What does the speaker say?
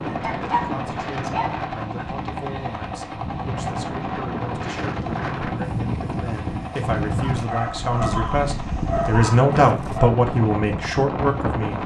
concentrating on the 24 lines on which the scripter was distributed then. If I refuse the Black Scoundrel's request, there is no doubt but what he will make short work of me